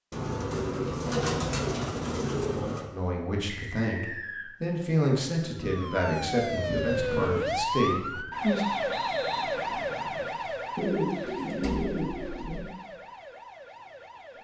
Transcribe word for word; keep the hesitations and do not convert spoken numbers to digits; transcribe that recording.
knowing which to thank, then feeling sensitive about accepting the best part of the steak.